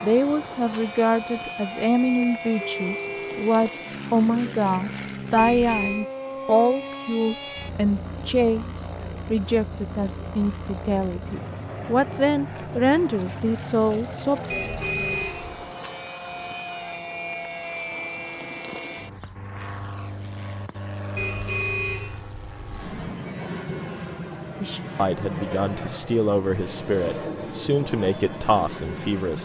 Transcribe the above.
they would have regarded as eminent virtues what, oh my God, thy eyes, all pure and chaste, rejected as infidelity. What then renders this soul so light had begun to steal over his spirit, soon to make it toss in feverish